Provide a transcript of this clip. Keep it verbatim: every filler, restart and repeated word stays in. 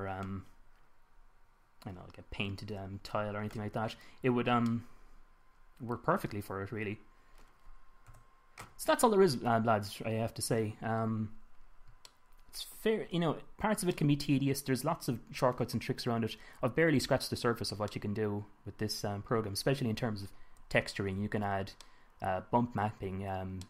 um, I don't know, like a painted um, tile or anything like that, it would um work perfectly for it, really. So that's all there is, uh, lads, I have to say. Um, it's fair, you know, parts of it can be tedious. There's lots of shortcuts and tricks around it. I've barely scratched the surface of what you can do with this um, program, especially in terms of texturing. You can add uh, bump mapping, um,